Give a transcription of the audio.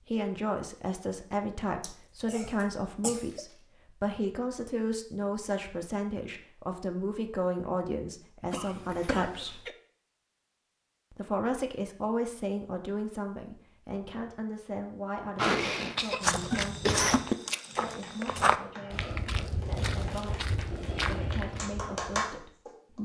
He enjoys, as does every type, certain kinds of movies, but he constitutes no such percentage of the movie-going audience as some other types. The thoracic is always saying or doing something and can't understand why other people can talk and understand. That is not exaggeration, that is advantage, and it can make us roasted.